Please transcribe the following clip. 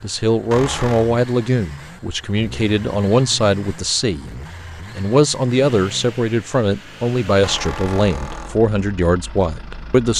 This hill rose from a wide lagoon, which communicated on one side with the sea, and was on the other separated from it only by a strip of land, 400 yards wide. With the